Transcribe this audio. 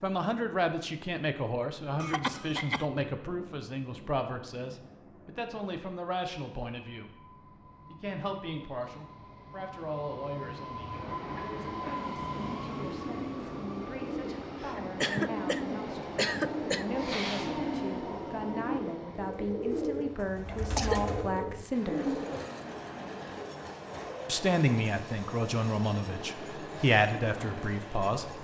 From 100 rabbits you can't make a horse. 100 suspicions don't make a proof, as the English proverb says. But that's only from the rational point of view. You can't help being partial. For after all, a lawyer is only human. I was practicing to your settings when you breathed such fire in your mouth and nostrils. Nobody has hitherto gone nigh them without being instantly burned to a small black cinder. Understanding me, I think, Rodyon Romanovich, he added after a brief pause.